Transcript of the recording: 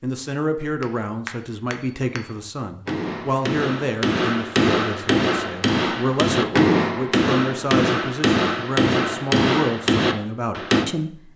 In the center appeared a round such as might be taken for the sun, while here and there, in the field as they would say, were lesser orbs, which from their size and position could represent smaller worlds circling about it.